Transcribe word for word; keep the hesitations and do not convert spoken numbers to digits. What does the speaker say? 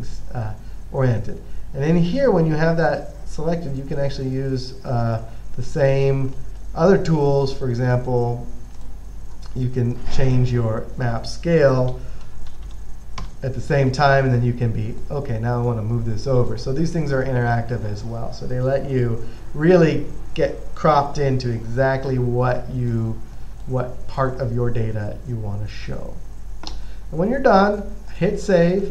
uh, oriented. And in here, when you have that selected, you can actually use uh, the same other tools. For example, you can change your map scale at the same time, and then you can be, okay, now I want to move this over. So these things are interactive as well. So they let you really get cropped into exactly what you, what part of your data you want to show. And when you're done, hit save.